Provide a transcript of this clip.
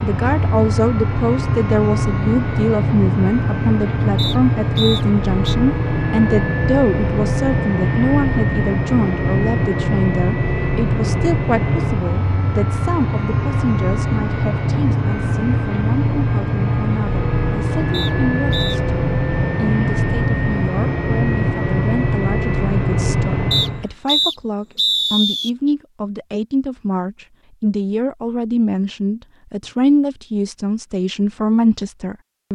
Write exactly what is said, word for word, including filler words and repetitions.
The guard also deposed that there was a good deal of movement upon the platform at Wilson Junction, and that though it was certain that no one had either joined or left the train there, it was still quite possible that some of the passengers might have changed unseen from one compartment to another. I settled in Rochester, in the state of New York, where my father ran a large dry goods store. At five o'clock on the evening of the eighteenth of March, in the year already mentioned, a train left Euston Station for Manchester.